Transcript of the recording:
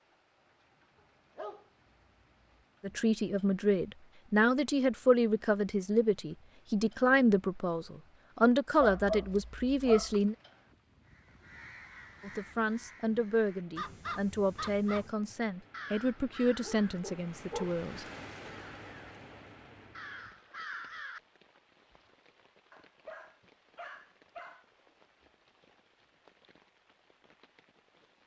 The treaty of Madrid. Now that he had fully recovered his liberty, he declined the proposal, under color that it was previously of France and of Burgundy, and to obtain their consent, Edward procured a sentence against the two earls.